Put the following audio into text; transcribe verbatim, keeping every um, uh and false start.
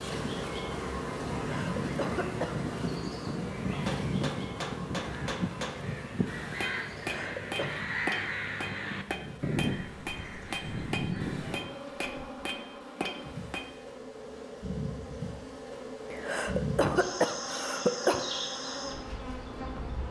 (no speech)